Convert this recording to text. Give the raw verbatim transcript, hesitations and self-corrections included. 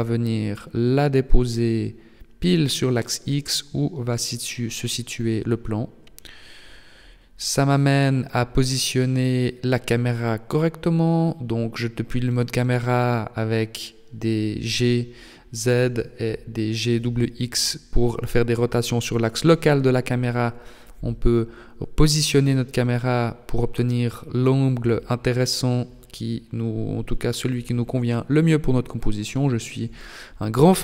va venir la déposer pile sur l'axe X où va situ- se situer le plan. Ça m'amène à positionner la caméra correctement. Donc je depuis le mode caméra avec des G Z et des G W X pour faire des rotations sur l'axe local de la caméra. On peut positionner notre caméra pour obtenir l'angle intéressant qui nous, en tout cas celui qui nous convient le mieux pour notre composition. Je suis un grand fan